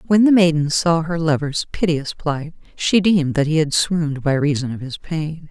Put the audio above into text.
When the maiden saw her lover's piteous plight, she deemed that he had swooned by reason of his pain.